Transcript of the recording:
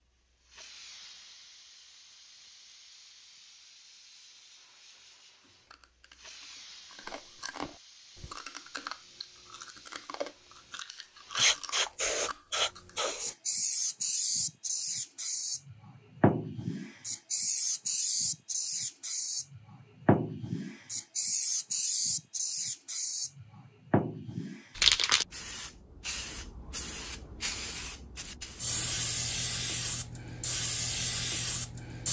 (no speech)